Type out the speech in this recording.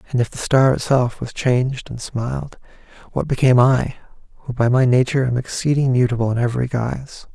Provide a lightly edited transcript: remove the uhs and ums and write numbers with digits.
And if the star itself was changed and smiled, what became I, who by my nature am exceeding mutable in every guise?